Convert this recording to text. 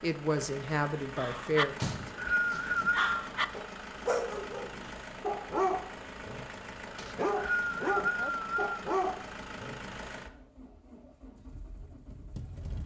it was inhabited by fairies.